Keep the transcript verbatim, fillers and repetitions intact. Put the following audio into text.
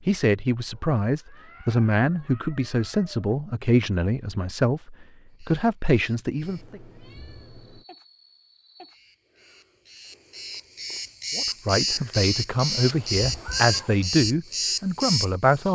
He said he was surprised that a man who could be so sensible occasionally as myself could have patience to even think. What right have they to come over here, as they do, and grumble about our